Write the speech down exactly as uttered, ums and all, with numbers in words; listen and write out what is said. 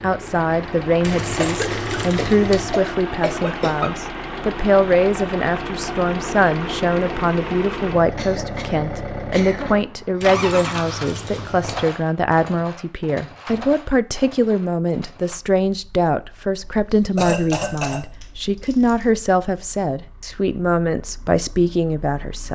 Outside, the rain had ceased, and through the swiftly passing clouds, the pale rays of an after-storm sun shone upon the beautiful white coast of Kent and the quaint, irregular houses that clustered round the Admiralty Pier. At what particular moment the strange doubt first crept into Marguerite's mind, she could not herself have said. Sweet moments, by speaking about herself.